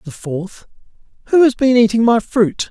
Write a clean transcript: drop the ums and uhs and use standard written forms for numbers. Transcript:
The fourth, "Who has been eating my fruit?"